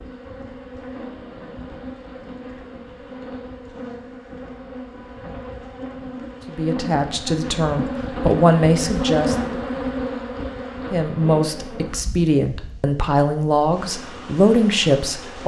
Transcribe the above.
Be attached to the term, but one may suggest him most expedient in piling logs, loading ships,